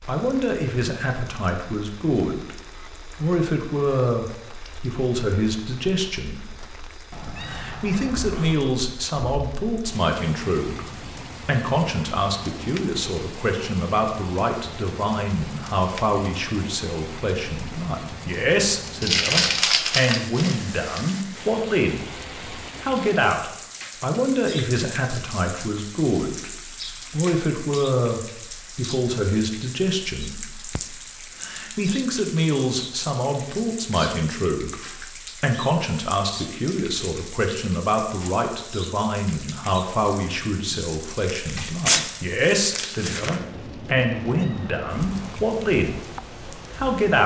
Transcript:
I wonder if his appetite was good, or if also his digestion. Methinks at meals some odd thoughts might intrude, and conscience ask peculiar sort of question about the right divine, how far we should sell flesh and blood. Yes, said the other, and when done, what then? How get out? I wonder if his appetite was good, or if also his digestion. Methinks at meals some odd thoughts might intrude, and conscience ask peculiar sort of question about the right divine, how far we should sell flesh and blood. Yes, said the other, and when done, what then? How get out?